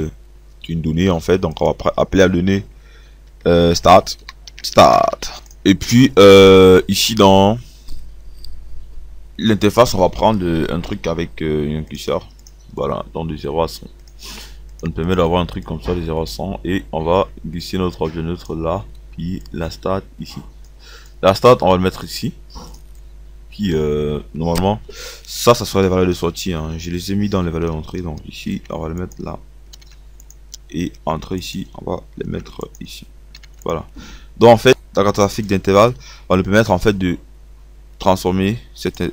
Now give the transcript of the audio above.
d'une donnée en fait. Donc on va appeler la donnée start. Et puis ici dans l'interface, on va prendre un truc avec un curseur. Voilà, dans de 0 à 100. Ça nous permet d'avoir un truc comme ça de 0 à 100. Et on va glisser notre objet neutre là. Puis la start ici. La start, on va le mettre ici. Puis normalement, ça sera les valeurs de sortie. Hein. Je les ai mis dans les valeurs d'entrée. Donc ici, on va le mettre là. Et entrée ici, on va les mettre ici. Voilà. Donc en fait, la cartographie d'intervalle va nous permettre en fait de transformer cette